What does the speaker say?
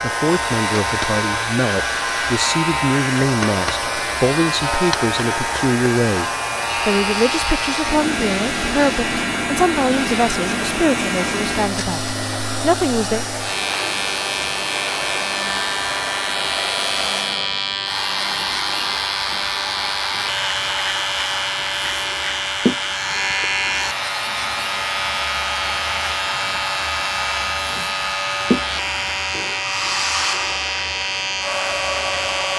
A fourth member of the party, Melot, was seated near the mainmast, folding some papers in a peculiar way. There were religious pictures of one bureau, prayer books, and some volumes of essays of a spiritual nature were scattered about. Nothing was there.